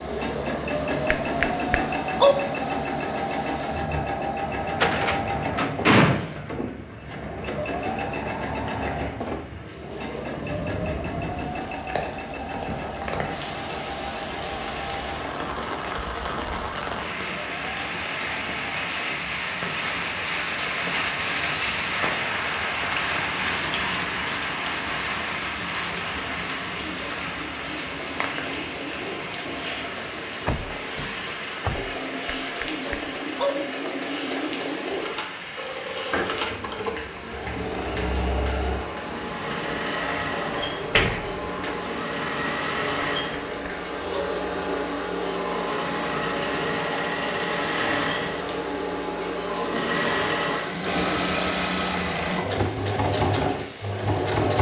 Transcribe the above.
(no speech)